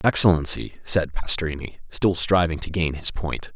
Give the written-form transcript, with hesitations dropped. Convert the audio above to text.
"Excellency," said Pastrini, still striving to gain his point,